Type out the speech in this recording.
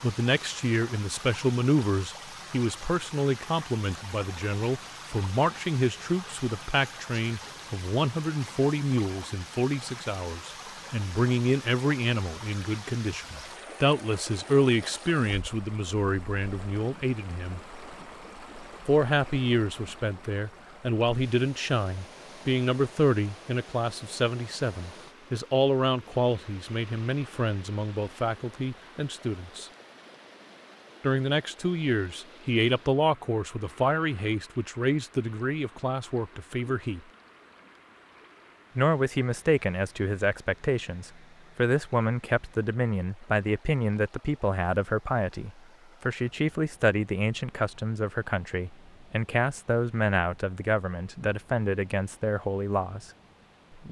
But the next year in the special maneuvers, he was personally complimented by the general for marching his troops with a pack train of 140 mules in 46 hours and bringing in every animal in good condition. Doubtless his early experience with the Missouri brand of mule aided him. 4 happy years were spent there, and while he didn't shine, being number 30 in a class of 77, his all-around qualities made him many friends among both faculty and students. During the next 2 years, he ate up the law course with a fiery haste which raised the degree of classwork to fever heat. Nor was he mistaken as to his expectations, for this woman kept the dominion by the opinion that the people had of her piety, for she chiefly studied the ancient customs of her country, and cast those men out of the government that offended against their holy laws.